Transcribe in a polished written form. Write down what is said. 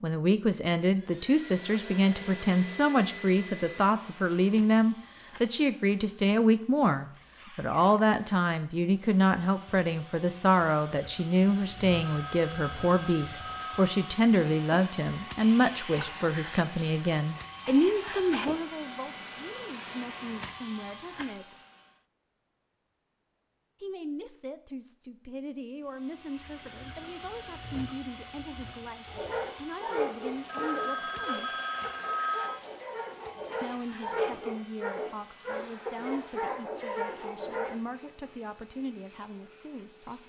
When the week was ended, the two sisters began to pretend so much grief at the thoughts of her leaving them that she agreed to stay a week more. But all that time Beauty could not help fretting for the sorrow that she knew her staying would give her poor Beast, for she tenderly loved him and much wished for his company again. It means some horrible volcano smoking somewhere, doesn't it? He may miss it through stupidity or misinterpreting, but he is always asking Beauty to enter his life, and I believe that in the end it will come. Now in his second year at Oxford was down for the Easter vacation, and Margaret took the opportunity of having a serious talk